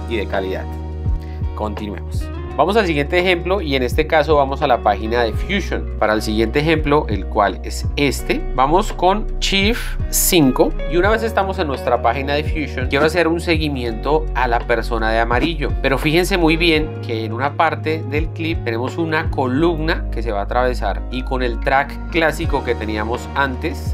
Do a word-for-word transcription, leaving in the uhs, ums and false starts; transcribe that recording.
y de calidad. Continuemos. Vamos al siguiente ejemplo y en este caso vamos a la página de Fusion. Para el siguiente ejemplo, el cual es este, vamos con Shift cinco y una vez estamos en nuestra página de Fusion, quiero hacer un seguimiento a la persona de amarillo. Pero fíjense muy bien que en una parte del clip tenemos una columna que se va a atravesar y con el track clásico que teníamos antes